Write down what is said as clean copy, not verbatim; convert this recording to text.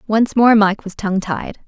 Once more Mike was tongue-tied.